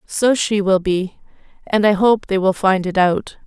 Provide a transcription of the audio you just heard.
So she will be, and I hope they will find it out.